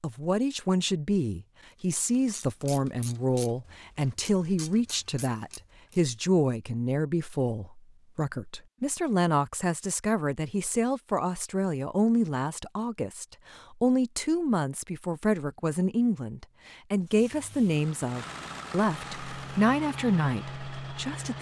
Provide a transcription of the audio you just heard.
of what each one should be, he sees the form and role, and till he reach to that, his joy can ne'er be full. Ruckert. Mr. Lennox has discovered that he sailed for Australia only last August, only 2 months before Frederick was in England, and gave us the names of left, night after night, just at